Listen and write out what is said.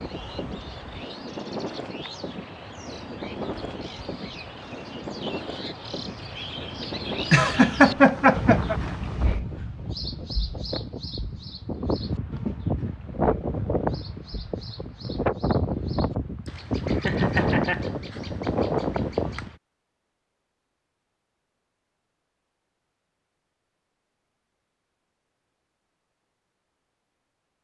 (no speech)